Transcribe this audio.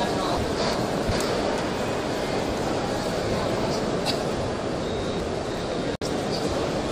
(no speech)